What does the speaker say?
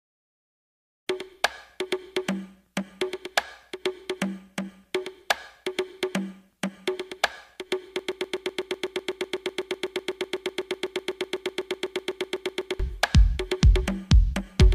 (no speech)